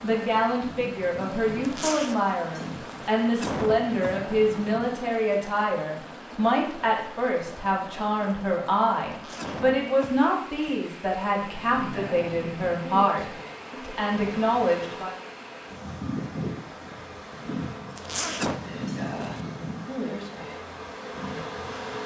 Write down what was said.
the gallant figure of her youthful admirer, and the splendor of his military attire might at first have charmed her eye, but it was not these that had captivated her heart, and acknowledged by